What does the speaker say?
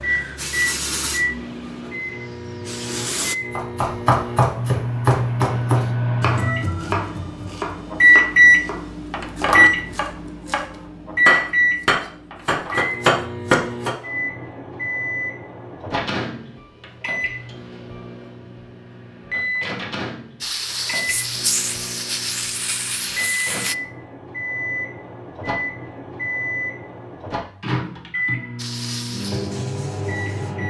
(no speech)